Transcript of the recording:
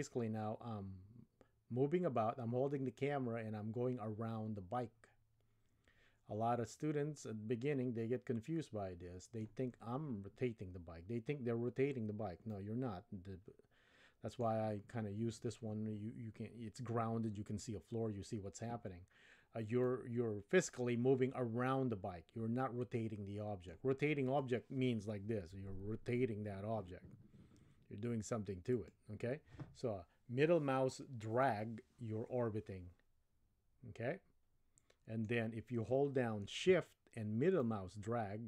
Basically now I'm moving about, I'm holding the camera and I'm going around the bike. A lot of students at the beginning, they get confused by this. They think I'm rotating the bike. They think they're rotating the bike. No, you're not. That's why I kind of use this one. You can, it's grounded. You can see a floor. You see what's happening. You're physically moving around the bike. You're not rotating the object. Rotating object means like this. You're rotating that object. You're doing something to it. Okay. So middle mouse drag, you're orbiting. Okay. And then if you hold down shift and middle mouse drag,